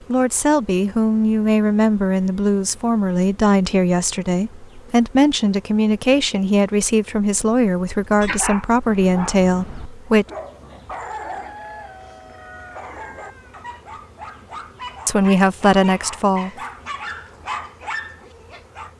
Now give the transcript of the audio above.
Lord Selby, whom you may remember in the Blues formerly, dined here yesterday, and mentioned a communication he had received from his lawyer with regard to some property entail, which... when we have Fleda next fall.